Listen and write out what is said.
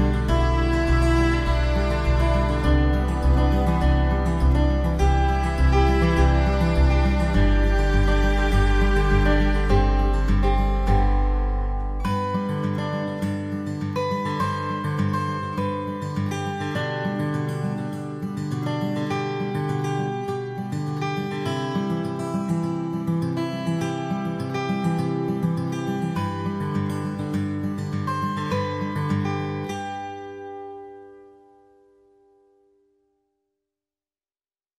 (no speech)